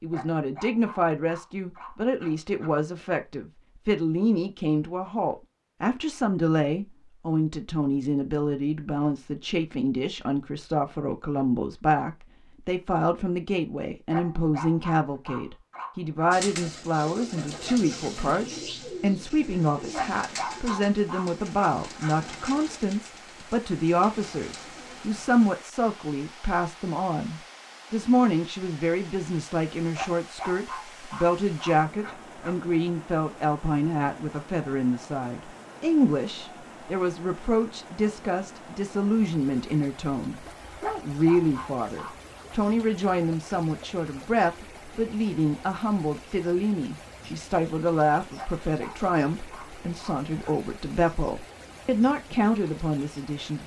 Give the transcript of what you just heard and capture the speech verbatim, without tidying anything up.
It was not a dignified rescue, but at least it was effective. Fidilini came to a halt. After some delay, owing to Tony's inability to balance the chafing dish on Cristoforo Colombo's back, they filed from the gateway, an imposing cavalcade. He divided his flowers into two equal parts, and sweeping off his hat, presented them with a bow, not to Constance, but to the officers, who somewhat sulkily passed them on. This morning she was very businesslike in her short skirt, belted jacket, and green felt alpine hat with a feather in the side. English. There was reproach, disgust, disillusionment in her tone. Not really, father. Tony rejoined them somewhat short of breath, but leading a humbled Fidilini. She stifled a laugh of prophetic triumph and sauntered over to Beppo. He had not counted upon this addition to